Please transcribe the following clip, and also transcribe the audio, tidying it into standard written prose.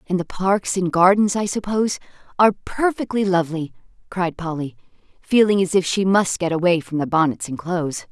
And the parks and gardens, I suppose, are perfectly lovely," cried Polly, feeling as if she must get away from the bonnets and clothes.